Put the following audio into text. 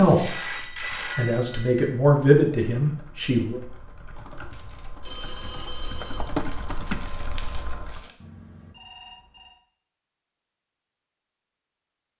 And as to make it more vivid to him, she wrote.